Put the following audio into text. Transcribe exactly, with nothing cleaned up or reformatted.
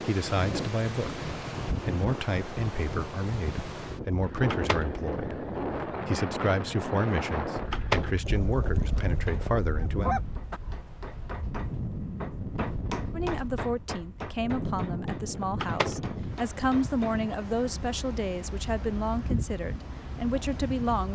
He decides to buy a book, and more type and paper are made, and more printers are employed. He subscribes to foreign missions, and Christian workers penetrate farther into it. The morning of the fourteenth came upon them at the small house, as comes the morning of those special days which have been long considered, and which are to be long